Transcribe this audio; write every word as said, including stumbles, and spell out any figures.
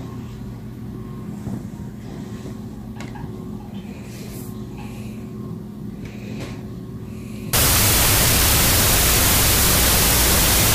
(no speech)